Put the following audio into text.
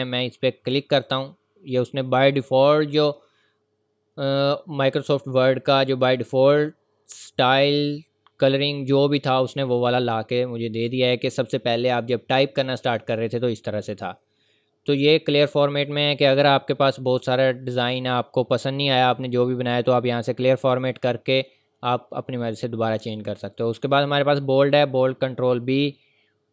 मैं इस पर क्लिक करता हूँ, ये उसने बाय डिफ़ॉल्ट जो माइक्रोसॉफ्ट वर्ड का जो बाय डिफ़ॉल्ट स्टाइल कलरिंग जो भी था उसने वो वाला ला के मुझे दे दिया है कि सबसे पहले आप जब टाइप करना स्टार्ट कर रहे थे तो इस तरह से था। तो ये क्लियर फॉर्मेट में है कि अगर आपके पास बहुत सारा डिज़ाइन आपको पसंद नहीं आया, आपने जो भी बनाया, तो आप यहाँ से क्लियर फॉर्मेट करके आप अपनी मर्ज़ी से दोबारा चेंज कर सकते हो। उसके बाद हमारे पास बोल्ड है, बोल्ड कंट्रोल B